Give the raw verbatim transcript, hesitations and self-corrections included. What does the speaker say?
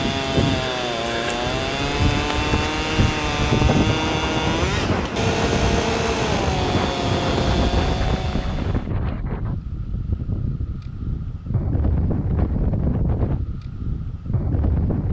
(no speech)